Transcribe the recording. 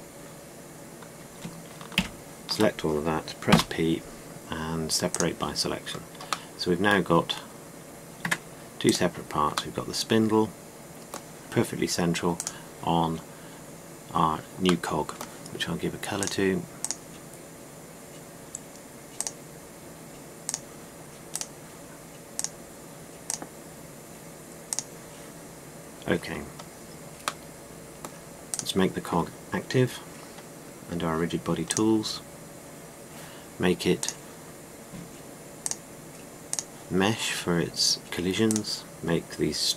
Select all of that, press P and separate by selection. So we've now got two separate parts. We've got the spindle perfectly central on our new cog, which I'll give a colour to. Okay, let's make the cog active under our rigid body tools, make it mesh for its collisions, make these